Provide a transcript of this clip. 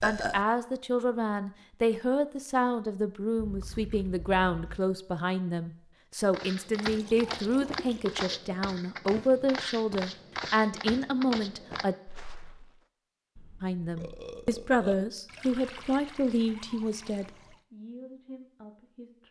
And as the children ran, they heard the sound of the broom sweeping the ground close behind them. So instantly they threw the handkerchief down over their shoulder, and in a moment behind them. His brothers, who had quite believed he was dead, yielded him up his